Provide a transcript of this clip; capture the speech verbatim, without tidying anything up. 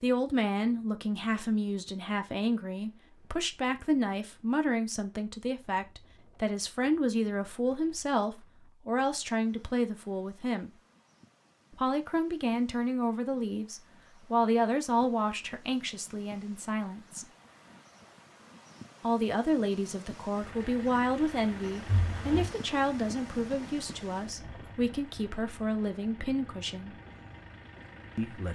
The old man, looking half amused and half angry, pushed back the knife, muttering something to the effect that his friend was either a fool himself or else trying to play the fool with him. Polychrome began turning over the leaves, while the others all watched her anxiously and in silence. All the other ladies of the court will be wild with envy, and if the child doesn't prove of use to us, we can keep her for a living pincushion. Let